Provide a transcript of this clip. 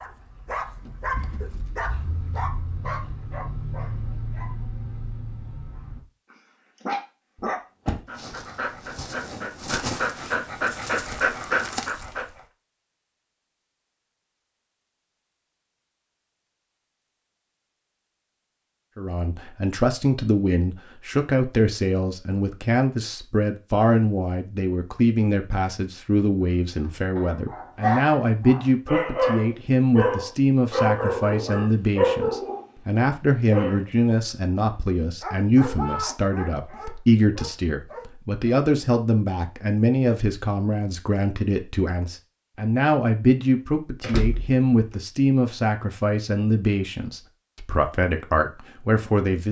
And trusting to the wind, shook out their sails, and with canvas spread far and wide, they were cleaving their passage through the waves in fair weather. And now I bid you propitiate him with the steam of sacrifice and libations. And after him Erginus and Nauplius and Euphemus started up, eager to steer. But the others held them back, and many of his comrades granted it to Ancaeus. And now I bid you propitiate him with the steam of sacrifice and libations. Prophetic art, wherefore they